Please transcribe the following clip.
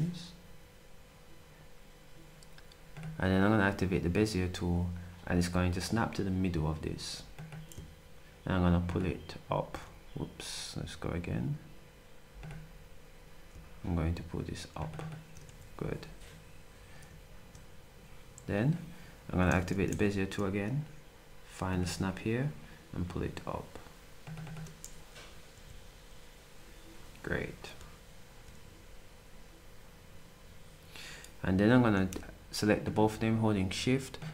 And then I'm going to activate the Bezier tool, and it's going to snap to the middle of this. And I'm going to pull it up. Whoops, let's go again. I'm going to pull this up. Good. Then I'm going to activate the Bezier tool again, find the snap here, and pull it up. Great. And then I'm going to select both of them holding Shift